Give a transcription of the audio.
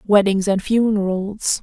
weddings and funerals.